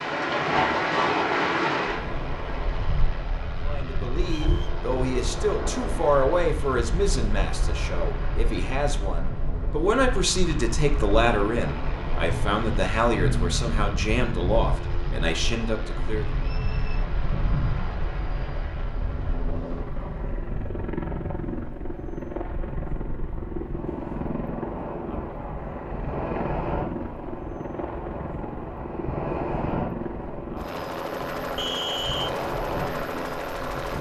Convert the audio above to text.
Though he is still too far away for his mizzen mast to show, if he has one. But when I proceeded to take the ladder in, I found that the halyards were somehow jammed aloft, and I shinned up to clear them.